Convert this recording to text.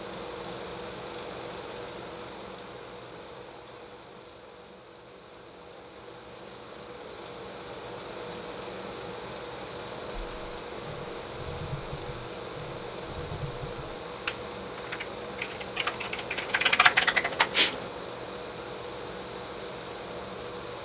(no speech)